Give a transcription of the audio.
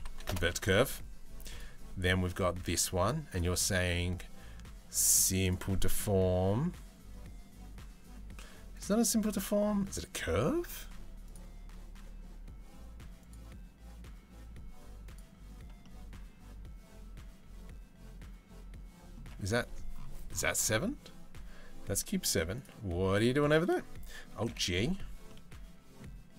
invert curve. Then we've got this one, and you're saying simple deform. Is that a simple deform? Is it a curve? Is that 7? That's cube 7. What are you doing over there? Alt G.